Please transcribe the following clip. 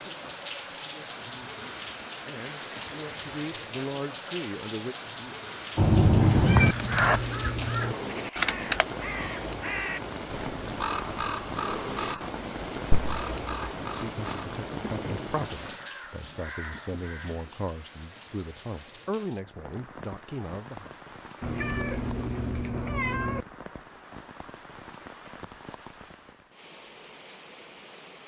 And you want to reach the large tree under which by stopping the sending of more cars through the tunnel. Early next morning, Dot came out of the house.